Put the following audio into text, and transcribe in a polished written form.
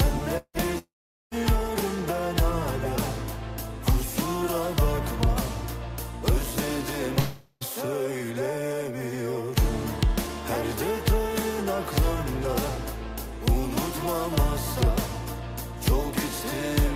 (no speech)